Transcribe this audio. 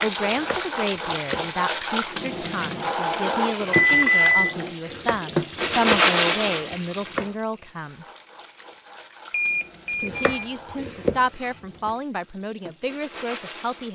Well, Grandpa the Graybeard, without peace or tongue, said, "Give me a little finger, I'll give you a thumb. Thumb'll go away and little finger'll come." Continued use tends to stop hair from falling by promoting a vigorous growth of healthy